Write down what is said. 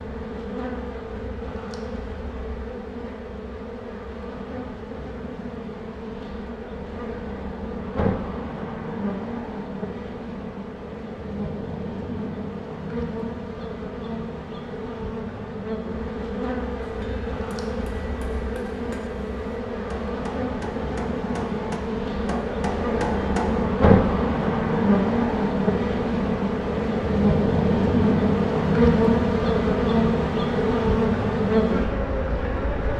(no speech)